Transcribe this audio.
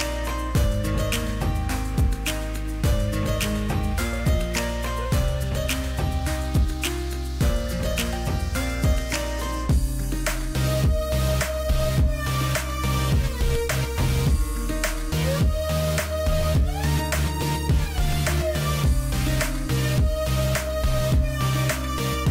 (no speech)